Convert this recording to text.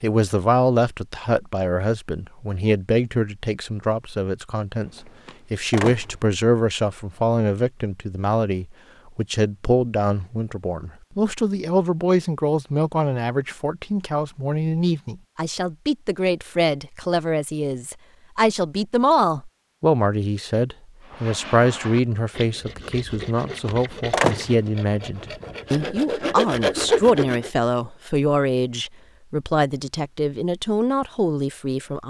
It was the vial left at the hut by her husband, when he had begged her to take some drops of its contents, if she wished to preserve herself from falling a victim to the malady which had pulled down Winterbourne. Most of the elder boys and girls milk on an average 14 cows morning and evening. I shall beat the great Fred, clever as he is. I shall beat them all. Well, Marty, he said, and was surprised to read in her face that the case was not so hopeful as he had imagined. You are an extraordinary fellow, for your age, replied the detective in a tone not wholly free from